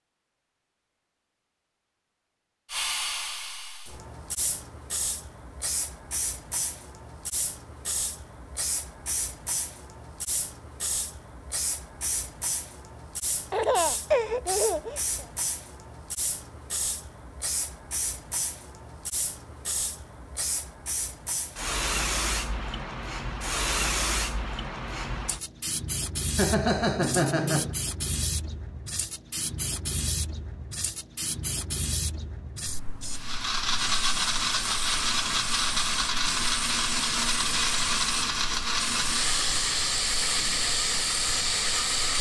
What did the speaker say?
(no speech)